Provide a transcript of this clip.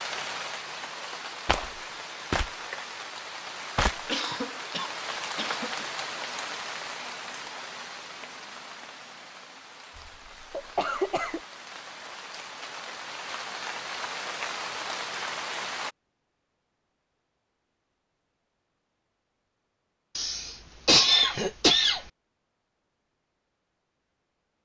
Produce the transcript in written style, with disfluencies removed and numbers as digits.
(no speech)